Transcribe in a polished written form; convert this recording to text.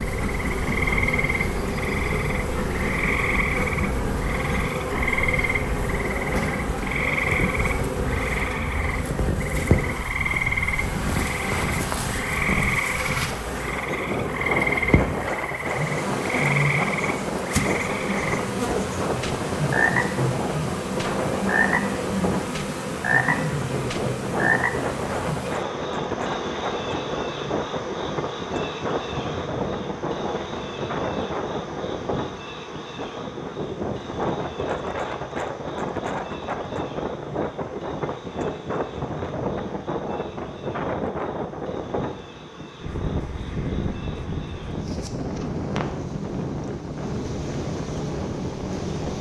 (no speech)